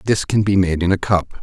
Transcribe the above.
This can be made in a cup.